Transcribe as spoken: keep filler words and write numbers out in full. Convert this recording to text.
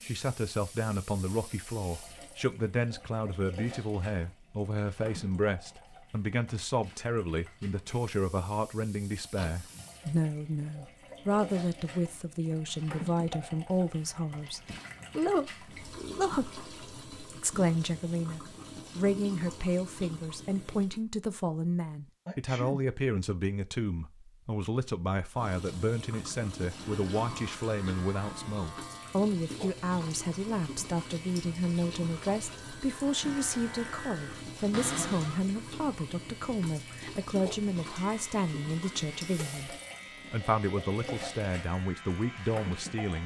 She sat herself down upon the rocky floor, shook the dense cloud of her beautiful hair over her face and breast, and began to sob terribly in the torture of a heart-rending despair. No, no. Rather let the width of the ocean divide her from all those horrors. Look! Look! Exclaimed Jacquelina, wringing her pale fingers and pointing to the fallen man. It had all the appearance of being a tomb, and was lit up by a fire that burnt in its centre with a whitish flame and without smoke. Only a few hours had elapsed after reading her note and address before she received a call from Missus Home and her father, Doctor Colmer, a clergyman of high standing in the Church of England, and found it was the little stair down which the weak dawn was stealing